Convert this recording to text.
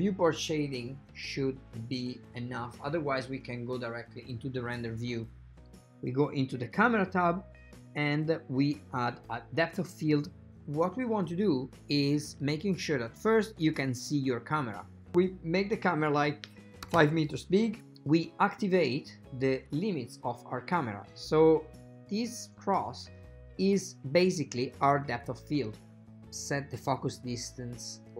viewport shading should be enough. Otherwise, we can go directly into the render view. We go into the camera tab and we add a depth of field. What we want to do is making sure that first you can see your camera. We make the camera like 5 meters big. We activate the limits of our camera. So this cross is basically our depth of field. Set the focus distance